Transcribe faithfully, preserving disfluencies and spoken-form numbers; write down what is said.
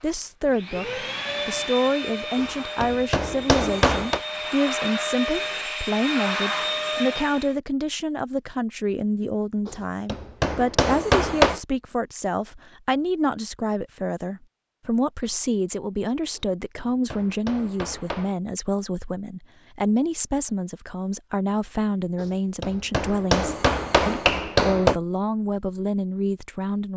This third book, the story of ancient Irish civilization, gives in simple, plain language an account of the condition of the country in the olden time. But as it is here to speak for itself, I need not describe it further. From what precedes it will be understood that combs were in general use with men as well as with women, and many specimens of combs are now found in the remains of ancient dwellings, or with a long web of linen wreathed round and